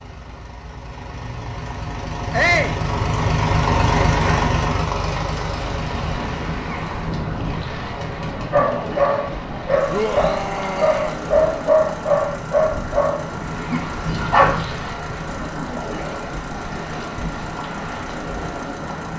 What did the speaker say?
Hey!